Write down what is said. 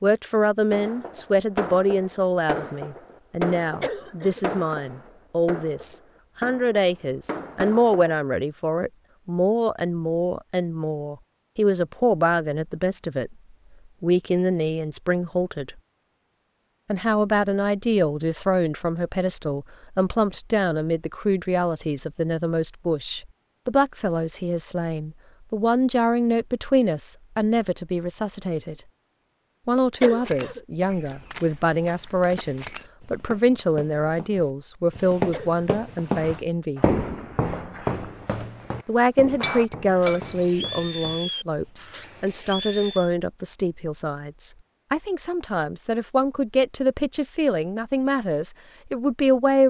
worked for other men, sweated the body and soul out of me. And now, this is mine. All this. 100 acres. And more when I'm ready for it. More and more and more. He was a poor bargain at the best of it. Weak in the knee and spring-haltered. And how about an ideal dethroned from her pedestal and plumped down amid the crude realities of the nethermost bush? The blackfellows he has slain, the one jarring note between us, are never to be resuscitated. 1 or 2 others, younger, with budding aspirations, but provincial in their ideals, were filled with wonder and vague envy. The wagon had creaked garrulously on the long slopes and stuttered and groaned up the steep hillsides. I think sometimes that if one could get to the pitch of feeling nothing matters, it would be a way